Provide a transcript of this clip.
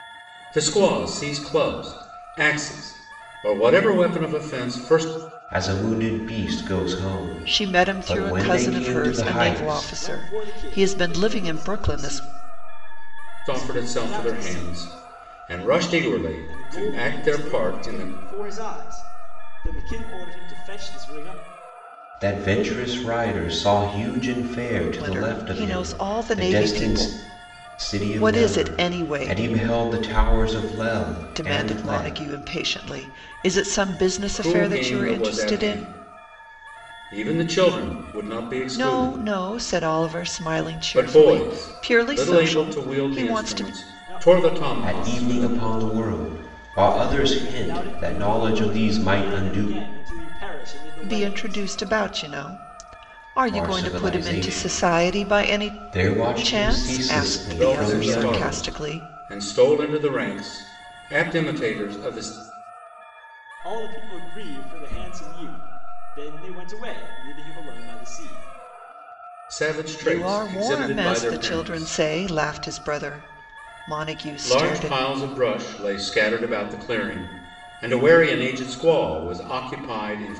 The squaw seized clubs, axes, or whatever weapon of offense first. As a wounded beast goes home. She met him through a cousin of hers, a naval officer. He has been living in Brooklyn this offered itself to their hands and rushed eagerly to act their part in the before his eyes. Then the king ordered him to fetch this ring up. That venturous rider saw huge and fair to the left of him. He knows all the Navy people. City of what is it anyway? And he beheld the towers of Lel. Demanded Montague impatiently. Is it some business affair that you are interested in? Even the children would not be excluded. No, said Oliver, smiling cheerfully. But boys, purely social, able to wield he wants to toward the tomahawk. At evening upon the world, while others hint that knowledge of these might undo. Be introduced about, you know. Are you going to put him into society by any chance? Asked the other sarcastically. And stole into the ranks, apt imitators of his. All the people agreed for the handsome youth. Then they went away, leaving him alone by the sea. Savage traits you are warm, as the children say, laughed his brother. Montague stared. Large piles of brush lay scattered about the clearing, and a wary and aged squaw was occupied in